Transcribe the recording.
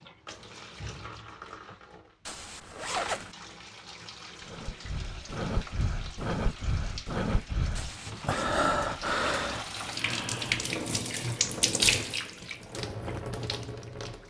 (no speech)